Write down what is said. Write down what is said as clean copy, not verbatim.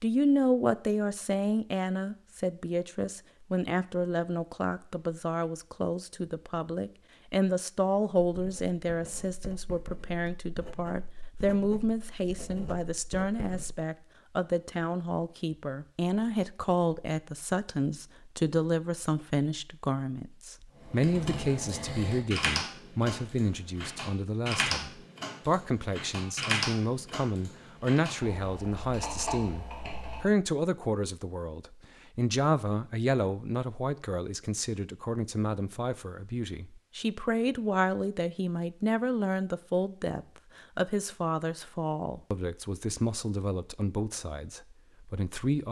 "Do you know what they are saying, Anna?" said Beatrice, when after 11 o'clock the bazaar was closed to the public, and the stall holders and their assistants were preparing to depart, their movements hastened by the stern aspect of the town hall keeper. Anna had called at the Suttons to deliver some finished garments. Many of the cases to be here given might have been introduced under the last head. Dark complexions, as being most common, are naturally held in the highest esteem. Hurrying to other quarters of the world, in Java, a yellow, not a white girl is considered, according to Madame Pfeiffer, a beauty. She prayed wildly that he might never learn the full depth of his father's fall. Subjects was this muscle developed on both sides, but in 3